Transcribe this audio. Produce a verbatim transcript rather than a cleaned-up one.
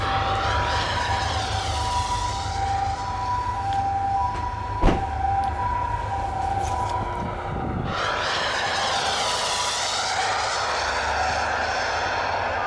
(no speech)